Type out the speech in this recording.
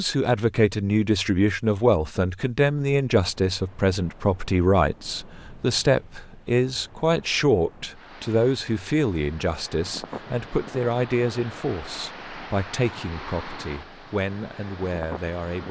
who advocate a new distribution of wealth and condemn the injustice of present property rights. The step is quite short to those who feel the injustice and put their ideas in force by taking property when and where they are able